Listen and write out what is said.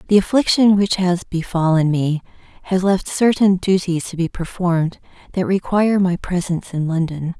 The affliction which has befallen me has left certain duties to be performed that require my presence in London.